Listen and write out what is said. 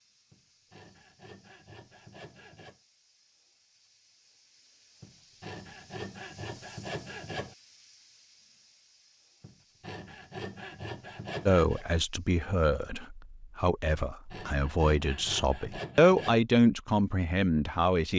so as to be heard. However, I avoided sobbing. Though I don't comprehend how it